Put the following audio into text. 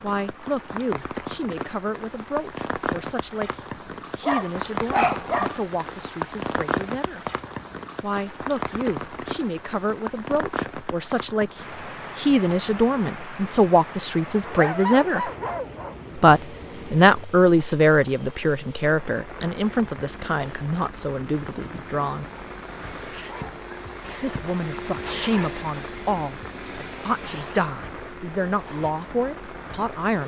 Why, look you, she may cover it with a brooch, or such like heathenish adornment, and so walk the streets as brave as ever. Why, look you, she may cover it with a brooch, or such like heathenish adornment, and so walk the streets as brave as ever. But in that early severity of the Puritan character, an inference of this kind could not so indubitably be drawn. This woman has brought shame upon us all, and ought to die. Is there not law for it? Hot iron